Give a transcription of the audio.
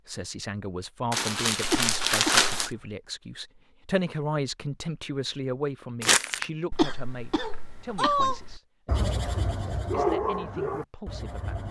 Cersei's anger was far from being appeased by such a trivial excuse. Turning her eyes contemptuously away from me, she looked at her maid. "Tell me, Princess, is there anything repulsive about me?"